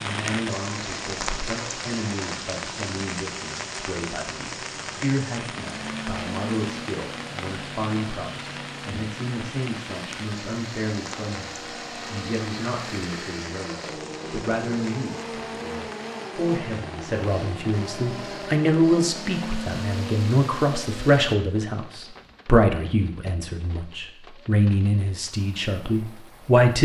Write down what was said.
and on just enemies, but immediately great items. Dear Headman, marvelous skill, one of fine crops, and had seen the same stuff most unfairly thrown, and yet was not previously erased, but rather new. "For heaven," said Robin furiously, "I never will speak with that man again, nor cross the threshold of his house." "Bright are you," answered Much, reining in his steed sharply. "Why,